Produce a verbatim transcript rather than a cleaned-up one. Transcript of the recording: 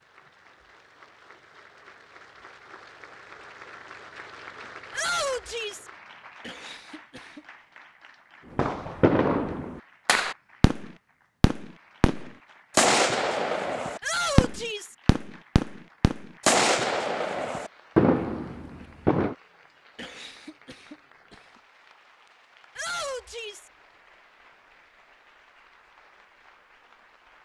Oh, jeez! Oh, jeez! Oh, jeez!